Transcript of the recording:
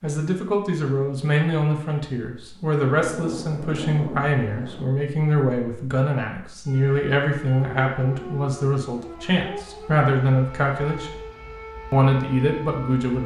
As the difficulties arose mainly on the frontiers, where the restless and pushing pioneers were making their way with gun and axe, nearly everything that happened was the result of chance, rather than of calculation. Wanted to eat it, but Guja would